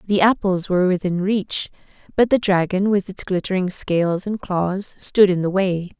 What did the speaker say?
The apples were within reach, but the dragon, with its glittering scales and claws, stood in the way.